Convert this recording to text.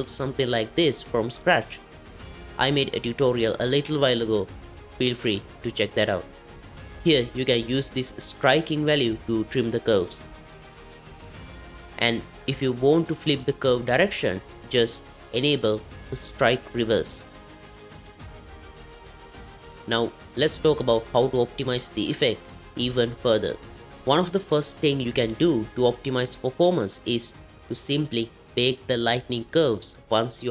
something like this from scratch. I made a tutorial a little while ago. Feel free to check that out. Here you can use this striking value to trim the curves. And if you want to flip the curve direction, just enable strike reverse. Now let's talk about how to optimize the effect even further. One of the first things you can do to optimize performance is to simply bake the lightning curves once you